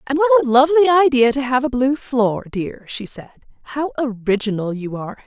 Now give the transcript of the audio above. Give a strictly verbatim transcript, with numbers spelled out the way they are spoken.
"And what a lovely idea to have a blue floor, dear," she said. "How original you are.